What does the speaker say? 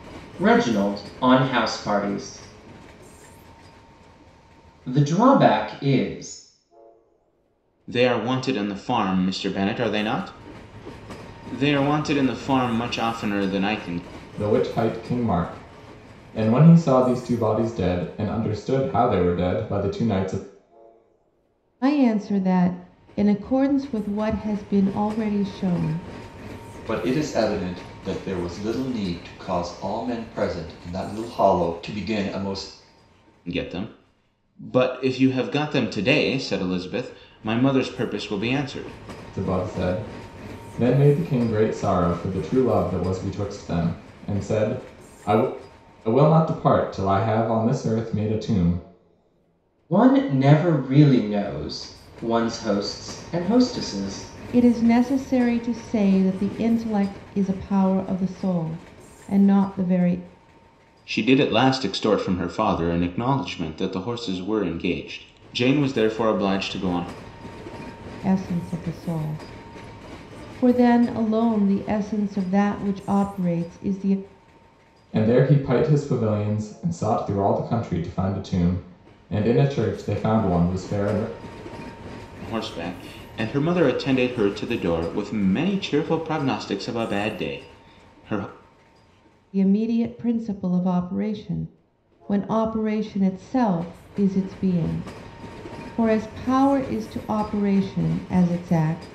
Reginald on house parties. The drawback is... They are wanted on the farm, Mr. Bennet, are they not? They are wanted in the farm much oftener than I can. The which hight King Mark. And when he saw these two bodies dead, and understood how they were dead by the two knights of... I answer that, in accordance with what has been already shown. But it is evident that there was little need to cause all men present in that little hollow to begin a most... Get them. But if you have got them today, said Elizabeth, my mother's purpose will be answered. The body said. Then made the king great sorrow for the true love that was betwixt them, and said, I will not depart till I have on this earth made a tomb. One never really knows one's hosts and hostesses. It is necessary to say that the intellect is a power of the soul, and not the very... She did at last extort from her father an acknowledgment that the horses were engaged. Jane was therefore obliged to go on. Essence of the soul. For then alone the essence of that which operates is the... And there he pight his pavilions, and sought through all the country to find a tomb, and in a church they found one was fair and... horseback, and her mother attended her to the door with many cheerful prognostics of a bad day. The immediate principle of operation, when operation itself is its being. For as power is to operation as its act,